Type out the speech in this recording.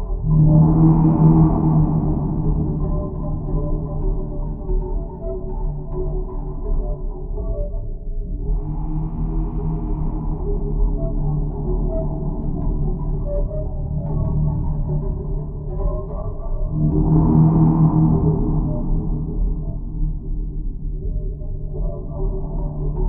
(no speech)